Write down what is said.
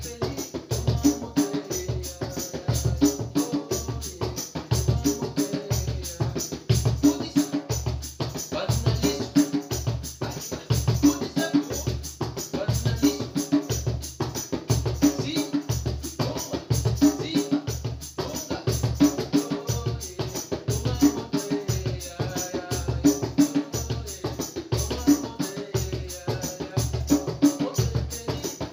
(no speech)